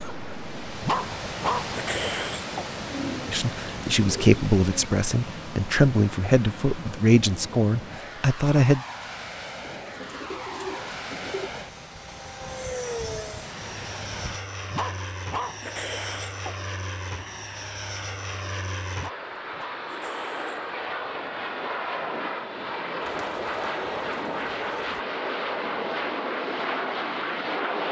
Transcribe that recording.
she was capable of expressing, and trembling from head to foot with rage and scorn. I thought I had...